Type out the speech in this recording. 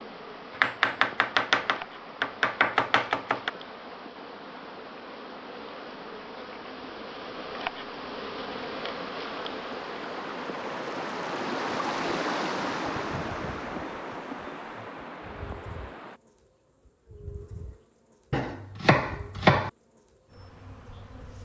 (no speech)